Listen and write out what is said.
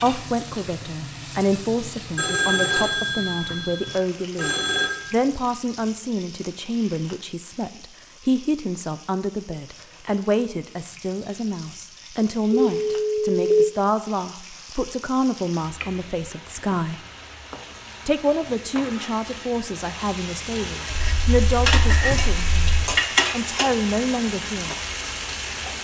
Off went Corvetto, and in 4 seconds was on the top of the mountain where the ogre lived. Then passing unseen into the chamber in which he slept, he hid himself under the bed, and waited as still as a mouse, until night, to make the stars laugh, puts a carnival mask on the face of the sky. Take one of the 2 enchanted horses I have in the stable, and the dog which is also enchanted, and tarry no longer here.